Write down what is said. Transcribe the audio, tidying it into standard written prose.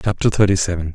Chapter 37.